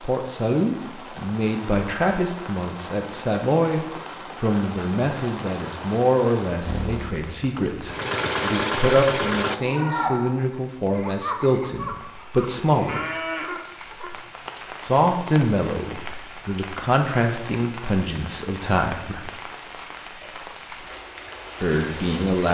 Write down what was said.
Port Salut, made by Trappist monks at Savoy from the method that is more or less a trade secret. It is put up in the same cylindrical form as Stilton, but smaller. Soft and mellow, with the contrasting pungence of time. Bird being allowed